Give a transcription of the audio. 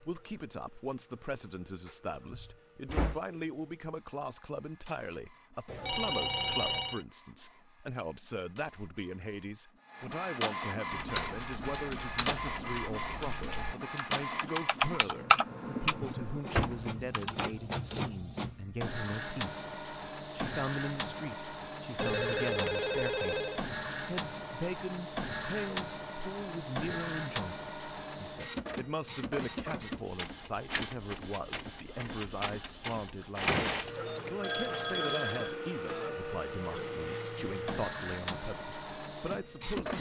We'll keep it up. Once the precedent is established, finally it will become a class club entirely. A plumbers club, for instance. And how absurd that would be in Hades. What I want to have determined is whether it is necessary or proper for the complaints to go further. The people to whom she was indebted made him scenes and gave her no peace. She found them in the street. She found them again on her staircase. Heads, bacon, tails, poor with Nero and Johnson, he said. It must have been a cat-cornered sight, whatever it was, if the Emperor's eyes slanted like this. Well, I can't say that I have either, replied Demosthenes, chewing thoughtfully on the pebble. But I suppose